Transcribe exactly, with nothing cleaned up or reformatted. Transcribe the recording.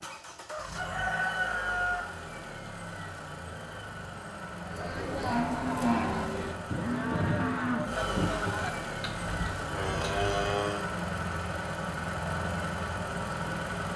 (no speech)